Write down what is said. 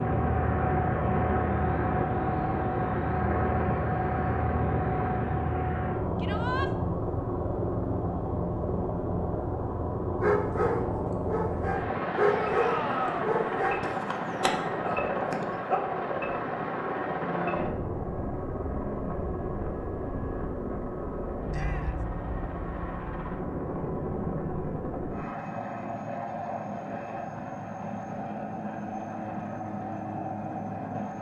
(no speech)